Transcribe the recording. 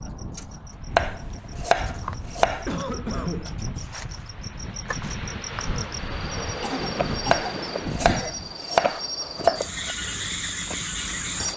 (no speech)